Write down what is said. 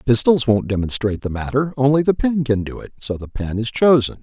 Pistols won't demonstrate the matter, only the pen can do it, so the pen is chosen.